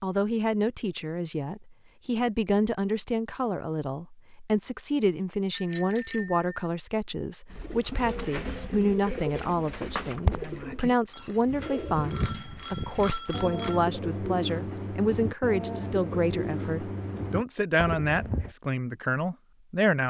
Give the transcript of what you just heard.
Although he had no teacher as yet, he had begun to understand color a little, and succeeded in finishing 1 or 2 watercolor sketches, which Patsy, who knew nothing at all of such things, pronounced wonderfully fine. Of course the boy blushed with pleasure, and was encouraged to still greater effort. "Don't sit down on that," exclaimed the Colonel. "There now,